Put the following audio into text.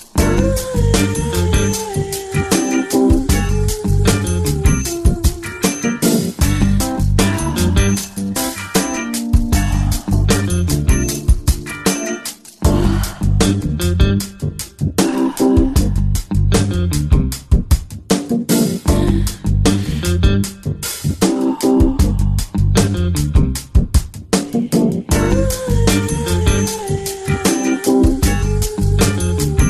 (no speech)